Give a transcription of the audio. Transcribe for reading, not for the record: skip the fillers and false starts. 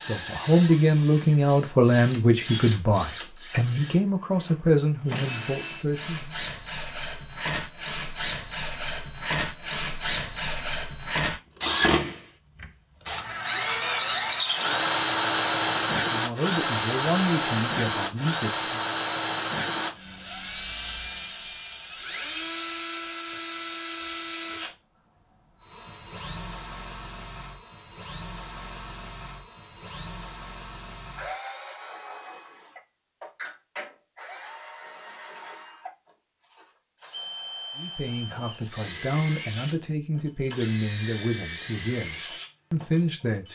So Pahom began looking out for land which he could buy, and he came across a peasant who had bought 13. Paying half the price down and undertaking to pay the remainder within 2 years, and finished their